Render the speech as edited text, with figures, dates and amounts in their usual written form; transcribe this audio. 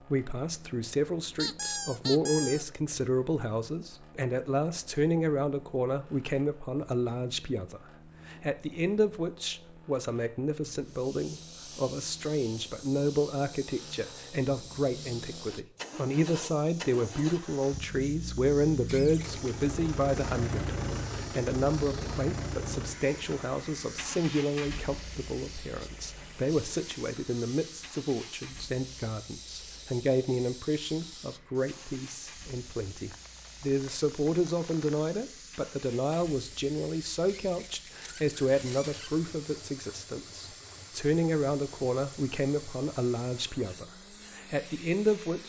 We passed through several streets of more or less considerable houses, and at last, turning around a corner, we came upon a large piazza, at the end of which was a magnificent building of a strange but noble architecture and of great antiquity. On either side there were beautiful old trees, wherein the birds were busy by the hundred, and a number of quaint but substantial houses of singularly comfortable appearance. They were situated in the midst of orchards and gardens, and gave me an impression of great peace and plenty. Their supporters often denied it, but the denial was generally so couched as to add another proof of its existence. Turning around a corner, we came upon a large piazza, at the end of which